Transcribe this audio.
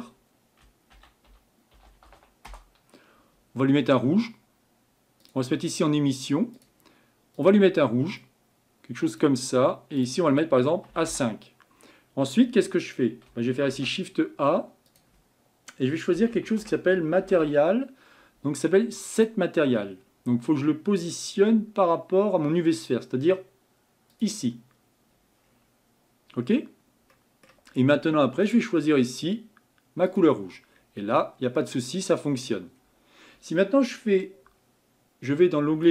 On va lui mettre un rouge. On va se mettre ici en émission. On va lui mettre un rouge. Quelque chose comme ça. Et ici, on va le mettre par exemple à 5. Ensuite, qu'est-ce que je fais? Je vais faire ici Shift A. Et je vais choisir quelque chose qui s'appelle Material. Donc, ça s'appelle Set Material. Donc, il faut que je le positionne par rapport à mon UV sphère, c'est-à-dire ici. OK? Et maintenant, après, je vais choisir ici ma couleur rouge. Et là, il n'y a pas de souci, ça fonctionne. Si maintenant je vais dans l'onglet